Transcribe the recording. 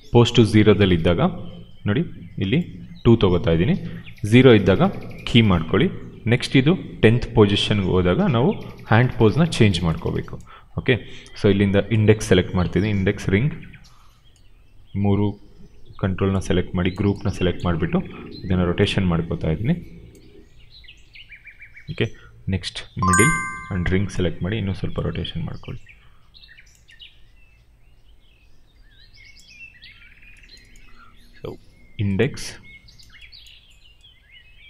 Post 0ದಲ್ಲಿ ಇದ್ದಾಗ ನೋಡಿ ಇಲ್ಲಿ 2 ತೊಗೋತಾ ಇದ್ದೀನಿ. 0 ಇದ್ದಾಗ ಕೀ ಮಾಡ್ಕೊಳ್ಳಿ. ನೆಕ್ಸ್ಟ್ ಇದು 10th ಪೊಸಿಷನ್ಗೆ ಹೋದಾಗ ನಾವು ಹ್ಯಾಂಡ್ ಪೋಸ್ನ ಚೇಂಜ್ ಮಾಡ್ಕೋಬೇಕು. ಓಕೆ, ಸೊ ಇಲ್ಲಿಂದ ಇಂಡೆಕ್ಸ್ ಸೆಲೆಕ್ಟ್ ಮಾಡ್ತಿದ್ದೀನಿ. ಇಂಡೆಕ್ಸ್ ರಿಂಗ್ 3 ಕಂಟ್ರೋಲ್ನ ಸೆಲೆಕ್ಟ್ ಮಾಡಿ ಗ್ರೂಪ್ನ ಸೆಲೆಕ್ಟ್ ಮಾಡಿಬಿಟ್ಟು ಇದನ್ನು ರೊಟೇಷನ್ ಮಾಡ್ಕೋತಾ ಇದ್ದೀನಿ. Okay, next middle and ring select ಮಾಡಿ ಇನ್ನೂ ಸ್ವಲ್ಪ ರೊಟೇಷನ್ ಮಾಡ್ಕೊಳ್ಳಿ. So index